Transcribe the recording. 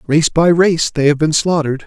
Race by race they have been slaughtered.